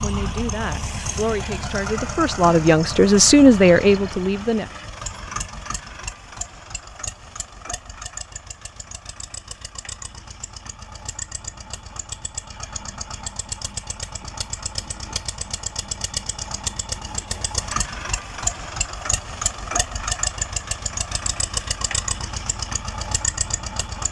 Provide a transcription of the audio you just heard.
When they do that, Glory takes charge of the first lot of youngsters as soon as they are able to leave the nest.